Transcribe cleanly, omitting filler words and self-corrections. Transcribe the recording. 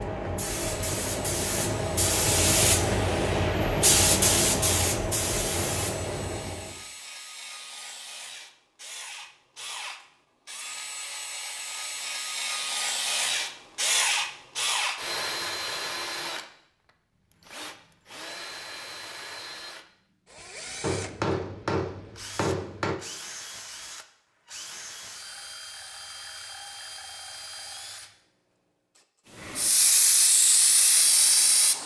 (no speech)